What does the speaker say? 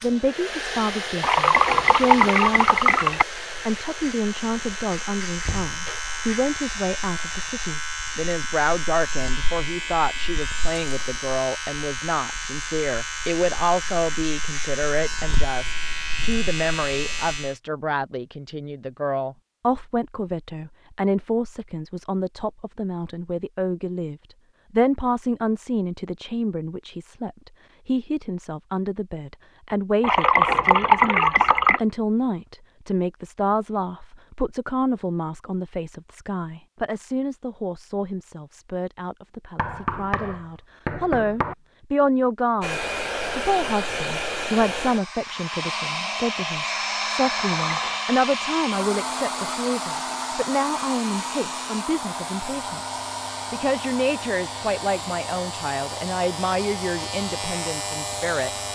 Then begging his father's blessing, Fion mounted his horse, and tucking the enchanted dog under his arm, he went his way out of the city. Then his brow darkened, for he thought she was playing with the girl and was not sincere. It would also be considerate and just to the memory of Mr. Bradley, continued the girl. Off went Corvetto, and in 4 seconds was on the top of the mountain where the ogre lived. Then, passing unseen into the chamber in which he slept, he hid himself under the bed, and waited as still as a mouse, until night, to make the stars laugh, puts a carnival mask on the face of the sky. But as soon as the horse saw himself spurred out of the palace, he cried aloud, "Hullo! Be on your guard!" The poor husband, who had some affection for the king, said to him, "Softly now, another time I will accept the favour, but now I am in haste on business of importance." "Because your nature is quite like my own, child, and I admire your independence and spirit.